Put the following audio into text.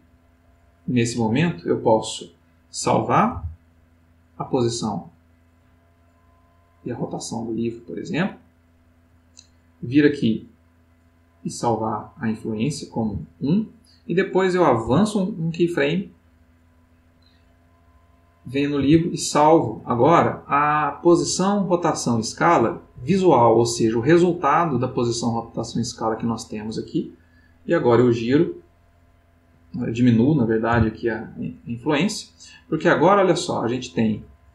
Nesse momento, eu posso salvar a posição e a rotação do livro, por exemplo. Vir aqui e salvar a influência como 1. E depois eu avanço um keyframe, venho no livro e salvo agora a posição, rotação e escala visual, ou seja, o resultado da posição, rotação e escala que nós temos aqui. E agora eu giro, diminuo na verdade aqui a influência, porque agora olha só, a gente tem